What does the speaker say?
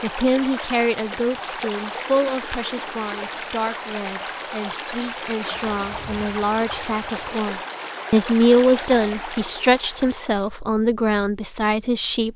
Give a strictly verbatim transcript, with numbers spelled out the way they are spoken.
With him he carried a goat skin full of precious wines, dark red, and sweet and strong, and a large sack of corn. When his meal was done he stretched himself on the ground beside his sheep